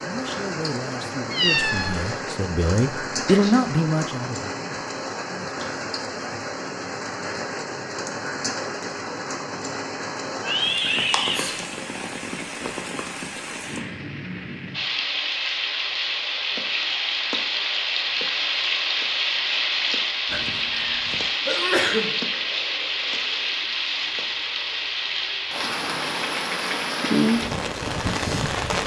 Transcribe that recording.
"I shall go last through the woods from here," said Billy. "It'll not be much out of it."